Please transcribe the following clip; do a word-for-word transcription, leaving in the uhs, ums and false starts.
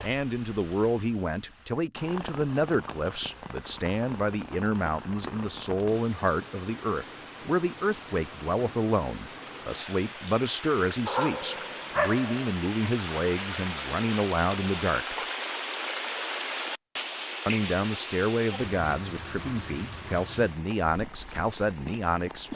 and into the world he went till he came to the nether cliffs that stand by the inner mountains in the soul and heart of the earth, where the earthquake dwelleth alone, asleep but astir as he sleeps, breathing and moving his legs and grunting aloud in the dark. Running down the stairway of the gods with tripping feet, Chalcedony Onyx, Chalcedony Onyx,